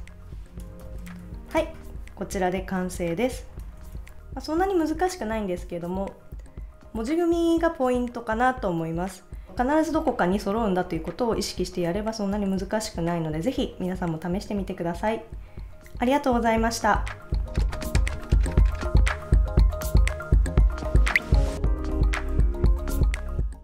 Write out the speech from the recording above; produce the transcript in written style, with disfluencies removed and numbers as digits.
はい、こちらで完成です。そんなに難しくないんですけれども、文字組みがポイントかなと思います。必ずどこかに揃うんだということを意識してやればそんなに難しくないので、ぜひ皆さんも試してみてください。ありがとうございました。